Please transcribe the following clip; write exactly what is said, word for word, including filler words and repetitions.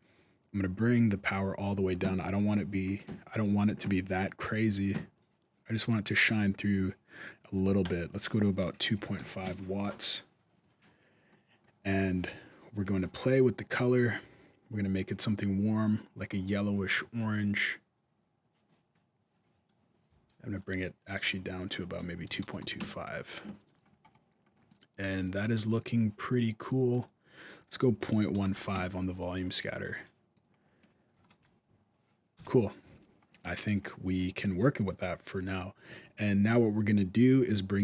I'm going to bring the power all the way down. I don't want it be, I don't want it to be that crazy. I just want it to shine through a little bit. Let's go to about two point five watts. And we're going to play with the color. We're going to make it something warm, like a yellowish orange. I'm going to bring it actually down to about maybe two point two five. And that is looking pretty cool. Let's go zero point one five on the volume scatter. Cool. I think we can work with that for now. And now what we're going to do is bring